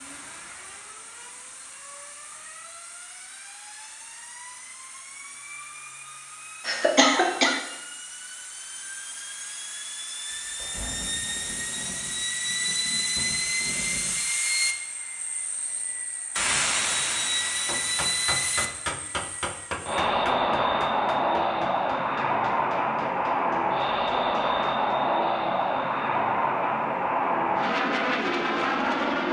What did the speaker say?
(no speech)